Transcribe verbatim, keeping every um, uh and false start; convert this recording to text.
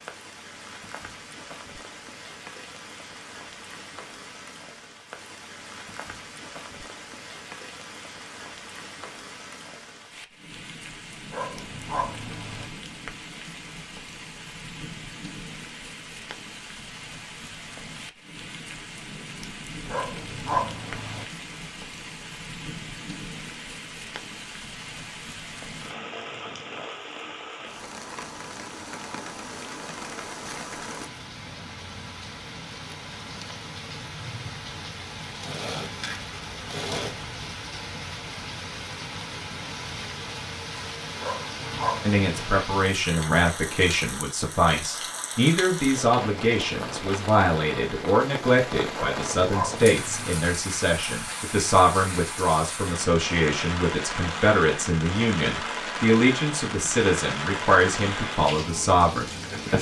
Its preparation and ratification would suffice. Neither of these obligations was violated or neglected by the Southern states in their secession. If the sovereign withdraws from association with its confederates in the Union, the allegiance of the citizen requires him to follow the sovereign. As